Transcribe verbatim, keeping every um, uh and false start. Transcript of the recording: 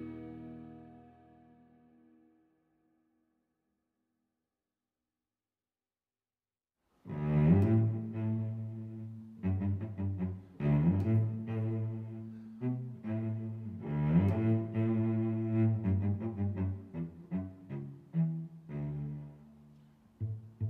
(no speech)